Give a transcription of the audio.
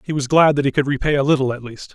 He was glad that he could repay a little at least.